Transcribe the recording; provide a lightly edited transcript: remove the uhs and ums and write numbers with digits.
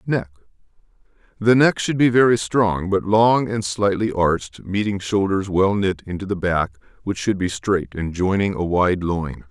Neck. The neck should be very strong, but long and slightly arched, meeting shoulders well knit into the back, which should be straight and joining a wide loin.